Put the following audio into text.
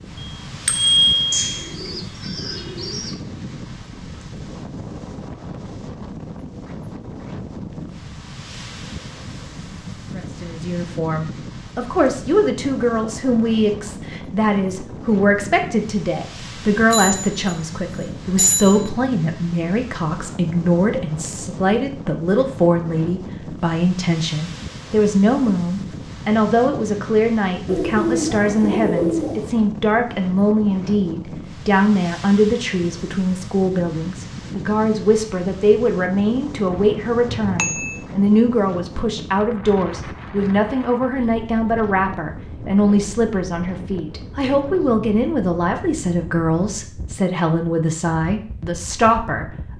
Dressed in his uniform. Of course, you are the two girls whom who were expected today. The girl asked the chums quickly. It was so plain that Mary Cox ignored and slighted the little foreign lady by intention. There was no moon, and although it was a clear night with countless stars in the heavens, it seemed dark and lonely indeed, down there under the trees between the school buildings. The guards whispered that they would remain to await her return, and the new girl was pushed out of doors with nothing over her nightgown but a wrapper, and only slippers on her feet. I hope we will get in with a lively set of girls, said Helen with a sigh. The stopper,